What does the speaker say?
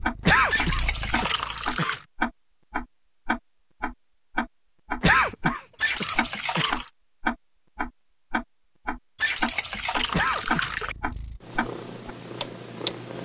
(no speech)